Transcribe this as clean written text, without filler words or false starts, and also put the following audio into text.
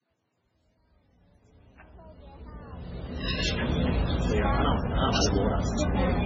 (no speech)